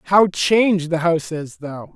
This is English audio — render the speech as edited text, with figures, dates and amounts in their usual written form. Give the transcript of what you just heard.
How changed the house is, though.